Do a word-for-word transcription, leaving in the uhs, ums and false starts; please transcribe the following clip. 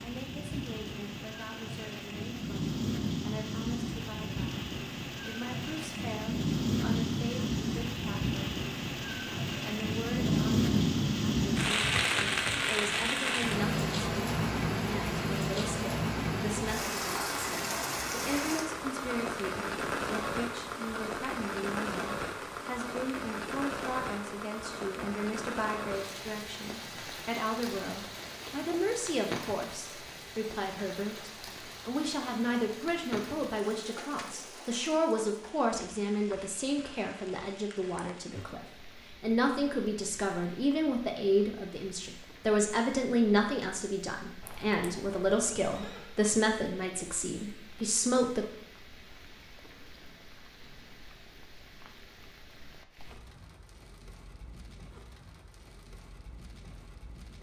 I make this engagement for God reserved in any point, and I promise to abide by it. If my proofs fail, on the faith of good Catholic, and the word and honor there is evidently nothing to be wasted. This nothing the infamous conspiracy with which you were threatened in London has been in full progress against you under Mister Bygrave's direction at Alderweireld. By the mercy, of course, replied Herbert, and we shall have neither bridge nor boat by which to cross. The shore was, of course, examined with the same care from the edge of the water to the cliff, and nothing could be discovered, even with the aid of the instrument. There was evidently nothing else to be done, and, with a little skill, this method might succeed. He smote the